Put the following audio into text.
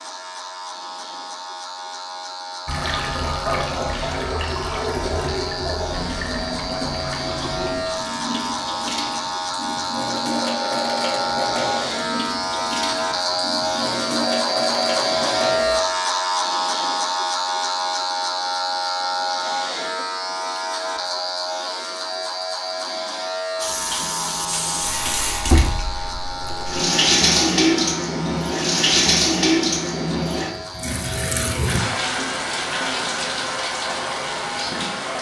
(no speech)